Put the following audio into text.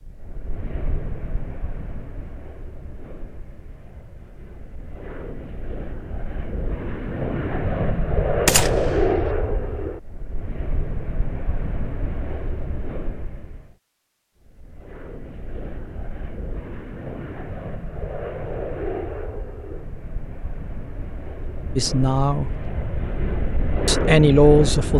Is now any laws for